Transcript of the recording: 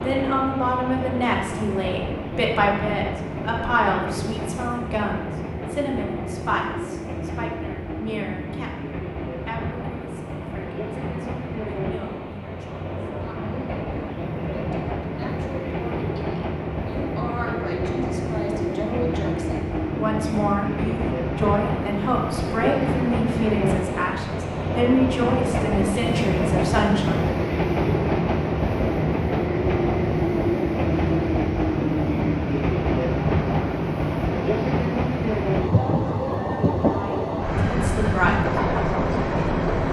Then on the bottom of the nest he laid, bit by bit, a pile of sweet-smelling gums, cinnamon, spice, spikenard, myrrh, camphor, ambergris, frankincense, and milk. You are by Jesus Christ and General Jackson. Once more, youth, joy, and hope sprang from the phoenix's ashes, and rejoiced in the centuries of sunshine.